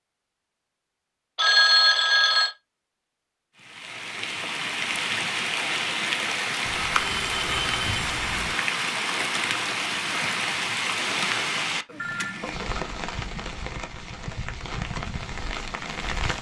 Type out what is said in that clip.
(no speech)